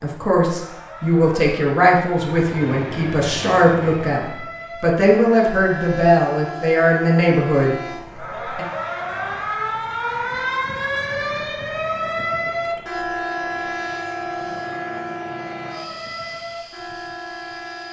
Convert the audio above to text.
Of course, you will take your rifles with you and keep a sharp lookout, but they will have heard the bell if they are in the neighborhood.